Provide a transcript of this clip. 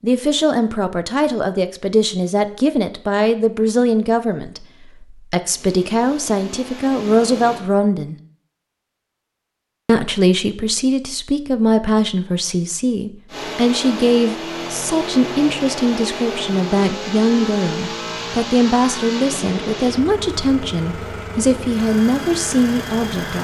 The official and proper title of the expedition is that given it by the Brazilian government, Expedição Científica Roosevelt Rondon. Naturally, she proceeded to speak of my passion for CC, and she gave such an interesting description of that young girl that the ambassador listened with as much attention as if he had never seen the object of